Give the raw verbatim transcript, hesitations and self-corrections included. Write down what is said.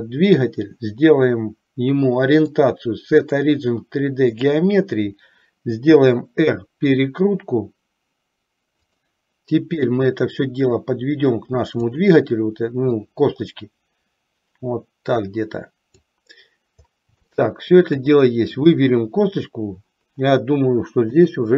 двигатель, сделаем ему ориентацию Set Origin три дэ геометрии, сделаем R перекрутку. Теперь мы это все дело подведем к нашему двигателю, вот, ну, косточки. Вот так где-то. Так, все это дело есть. Выберем косточку. Я думаю, что здесь уже